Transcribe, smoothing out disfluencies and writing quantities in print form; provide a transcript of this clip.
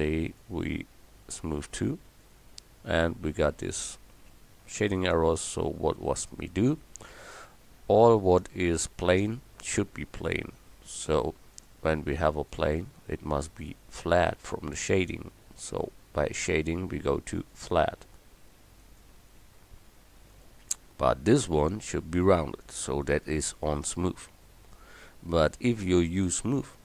say we smooth to, and we got this shading arrows. So what was we do? All what is plane should be plane. So when we have a plane, it must be flat from the shading. So by shading we go to flat. But this one should be rounded, so that is on smooth. But if you use smooth,